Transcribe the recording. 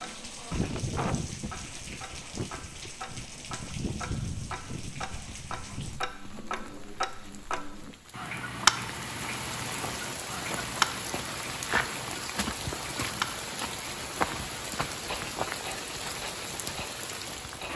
(no speech)